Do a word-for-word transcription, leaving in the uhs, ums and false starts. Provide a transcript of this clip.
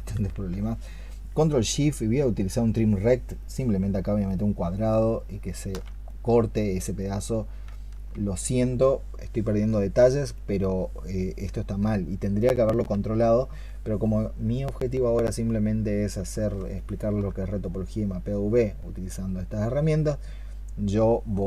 bastante problemas. Control Shift y voy a utilizar un Trim Rect. Simplemente acá voy a meter un cuadrado y que se corte ese pedazo. Lo siento, estoy perdiendo detalles, pero eh, esto está mal y tendría que haberlo controlado. Pero como mi objetivo ahora simplemente es hacer, explicar lo que es retopología y mapeo U V utilizando estas herramientas, yo voy